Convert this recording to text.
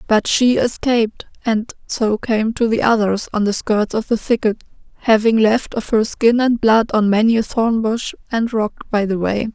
But she escaped, and so came to the others on the skirts of the thicket, having left of her skin and blood on many a thorn bush and rock by the way.